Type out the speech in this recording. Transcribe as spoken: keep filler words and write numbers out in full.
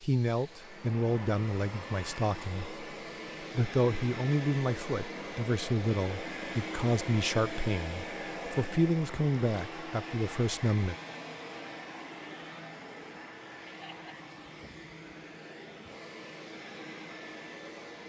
He knelt and rolled down the leg of my stocking, but though he only moved my foot ever so little, it caused me sharp pain, for feeling was coming back after the first numbness.